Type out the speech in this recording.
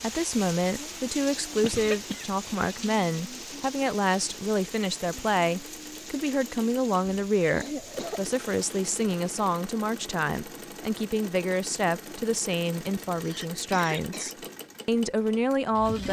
At this moment, the two exclusive Chalkmark men, having at last really finished their play, could be heard coming along in the rear, vociferously singing a song to march time, and keeping vigorous step to the same in far-reaching strides. Over nearly all the